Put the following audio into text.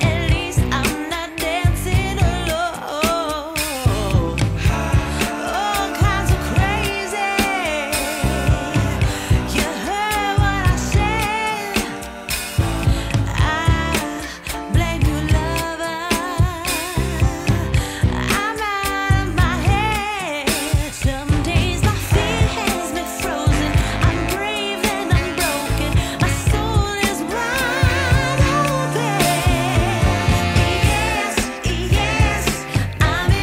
(no speech)